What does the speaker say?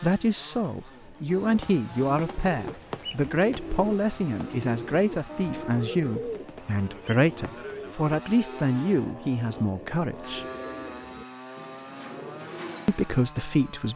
That is so. You and he, you are a pair. The great Paul Lessingham is as great a thief as you, and greater, for at least than you he has more courage. Because the feat was